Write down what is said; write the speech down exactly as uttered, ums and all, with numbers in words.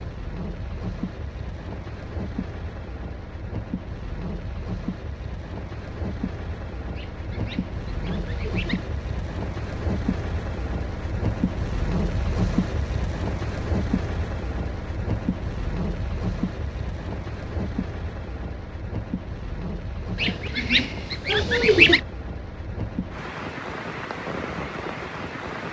(no speech)